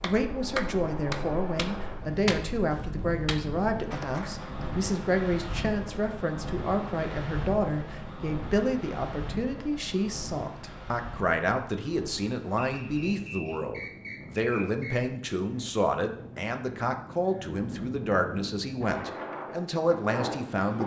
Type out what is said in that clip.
Great was her joy, therefore, when, a day or two after the Greggorys arrived at the house, Mrs. Greggory's chance reference to Arkwright and her daughter gave Billy the opportunity she sought. Doc cried out that he had seen it lying beneath the world. There Limpang Tung sought it, and the cock called to him through the darkness as he went, until at last he found the